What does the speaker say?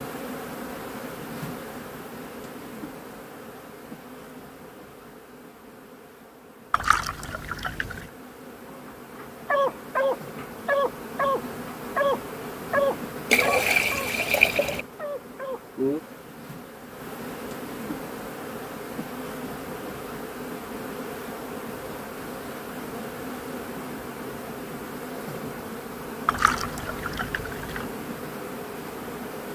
(no speech)